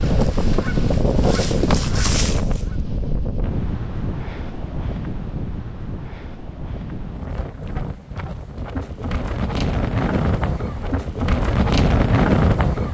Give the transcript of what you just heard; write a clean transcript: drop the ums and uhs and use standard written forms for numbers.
(no speech)